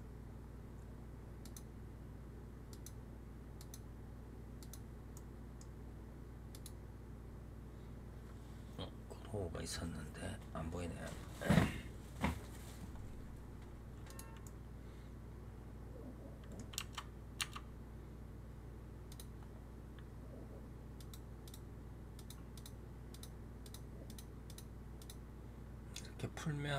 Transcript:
코로가 있었는데 안 보이네요. 이렇게 풀면